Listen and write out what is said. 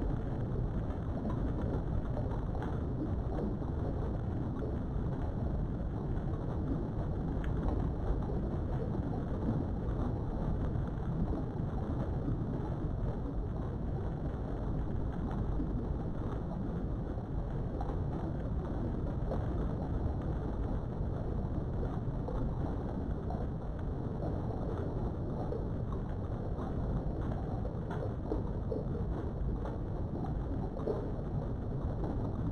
(no speech)